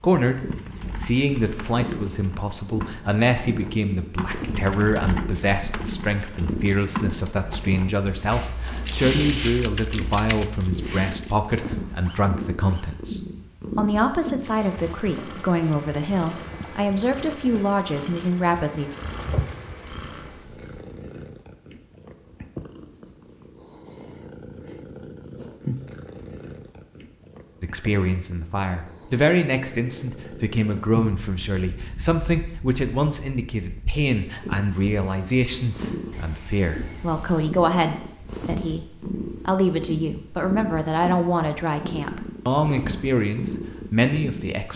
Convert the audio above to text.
Cornered, seeing that flight was impossible unless he became the Black Terror and possessed the strength and fearlessness of that strange other self, Shirley drew a little vial from his breast pocket and drank the contents. On the opposite side of the creek, going over the hill, I observed a few lodges moving rapidly. Experience in the fire. The very next instant there came a groan from Shirley, something which at once indicated pain and realization and fear. "Well, Cody, go ahead," said he. "I'll leave it to you, but remember that I don't want a dry camp." Long experience, many of the